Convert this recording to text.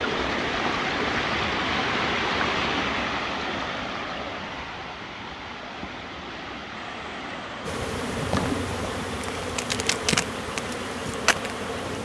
(no speech)